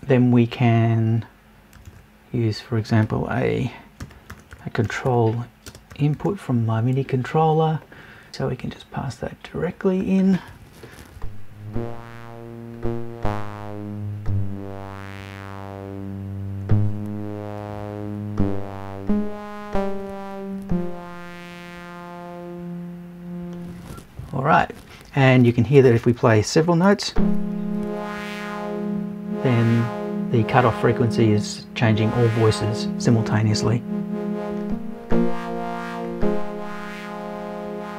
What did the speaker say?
then we can use, for example, a control input from my MIDI controller. So we can just pass that directly in. All right, and you can hear that if we play several notes, then the cutoff frequency is changing all voices simultaneously.